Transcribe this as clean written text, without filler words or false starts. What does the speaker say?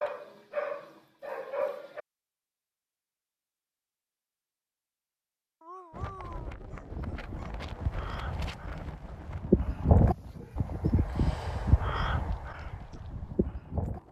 (no speech)